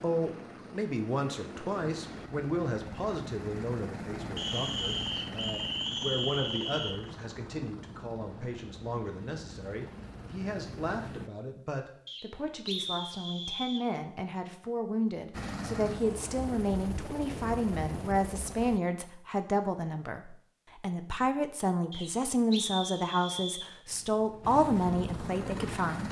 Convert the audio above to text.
Oh, maybe once or twice, when Will has positively known of a case for a doctor, where one of the others has continued to call on patients longer than necessary. He has laughed about it, but... The Portuguese lost only 10 men and had 4 wounded, so that he had still remaining 20 fighting men, whereas the Spaniards had double the number. And the pirates, suddenly possessing themselves of the houses, stole all the money and plate they could find.